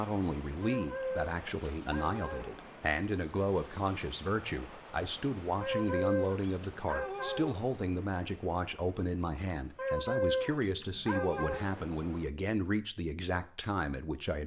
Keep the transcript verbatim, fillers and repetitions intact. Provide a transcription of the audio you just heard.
not only relieved, but actually annihilated. And in a glow of conscious virtue, I stood watching the unloading of the cart, still holding the magic watch open in my hand, as I was curious to see what would happen when we again reached the exact time at which I had